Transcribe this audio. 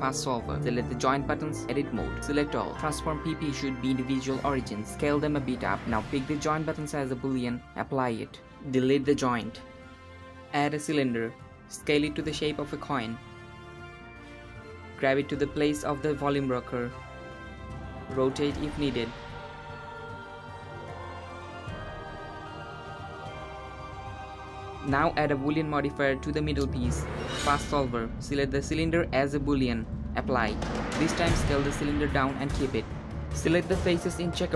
Pass solver. Select the join buttons. Edit mode. Select all. Transform PP should be individual origins. Scale them a bit up. Now pick the join buttons as a boolean. Apply it. Delete the joint. Add a cylinder. Scale it to the shape of a coin. Grab it to the place of the volume rocker. Rotate if needed. Now add a boolean modifier to the middle piece. Pass solver. Select the cylinder as a boolean. Apply. This time scale the cylinder down and keep it. Select the faces in checkerboard